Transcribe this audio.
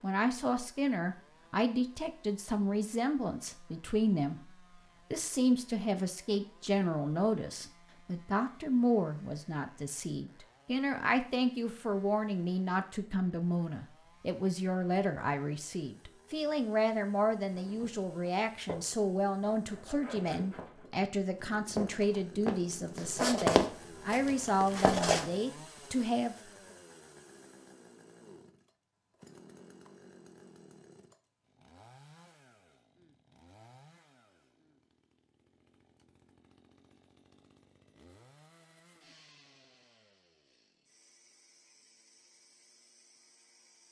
When I saw Skinner, I detected some resemblance between them. This seems to have escaped general notice, but Dr. Moore was not deceived. Skinner, I thank you for warning me not to come to Mona. It was your letter I received. Feeling rather more than the usual reaction so well known to clergymen after the concentrated duties of the Sunday, I resolved on Monday to have